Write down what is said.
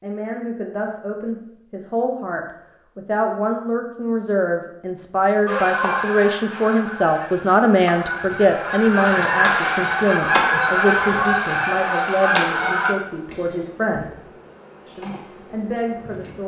a man who could thus open his whole heart without one lurking reserve inspired by consideration for himself, was not a man to forget any minor act of concealment of which his weakness might have led him to be guilty toward his friend, and begged for the story